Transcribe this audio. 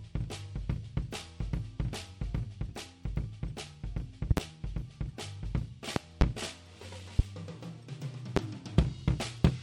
(no speech)